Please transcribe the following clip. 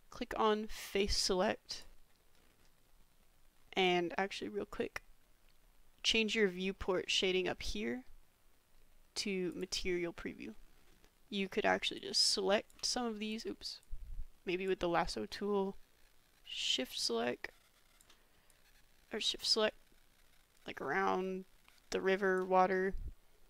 click on face select, and actually real quick, change your viewport shading up here to material preview. You could actually just select some of these, maybe with the lasso tool, shift select like around the river water,